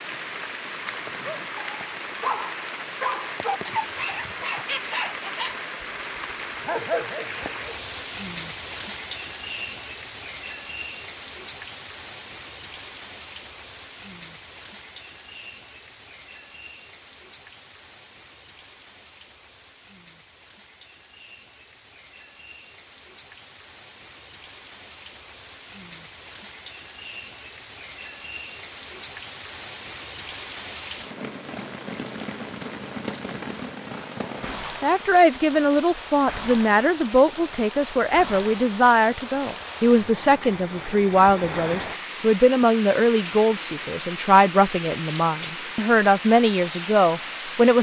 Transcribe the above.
After I have given a little thought to the matter, the boat will take us wherever we desire to go." He was the second of the three Wilder brothers, who had been among the early gold seekers and tried roughing it in the mines. I heard of many years ago, when it was